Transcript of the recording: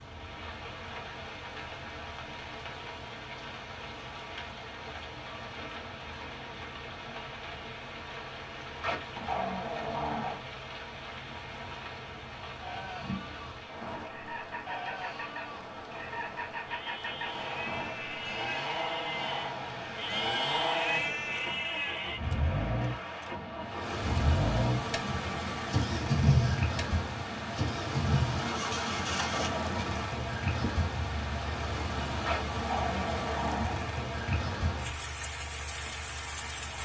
(no speech)